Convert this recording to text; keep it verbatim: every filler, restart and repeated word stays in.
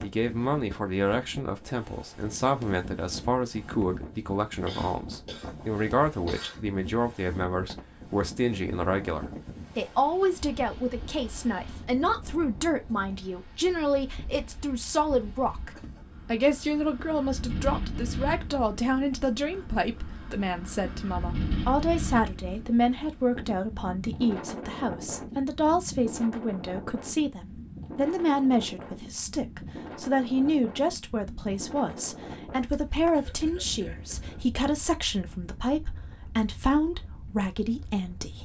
He gave money for the erection of temples and supplemented as far as he could the collection of alms, in regard to which the majority of members were stingy and irregular. They always dig out with a case knife, and not through dirt, mind you. Generally, it's through solid rock. I guess your little girl must have dropped this rag doll down into the drain pipe, the man said to Mama. All day Saturday the men had worked out upon the eaves of the house, and the dolls facing the window could see them. Then the man measured with his stick, so that he knew just where the place was, and with a pair of tin shears he cut a section from the pipe and found Raggedy Andy.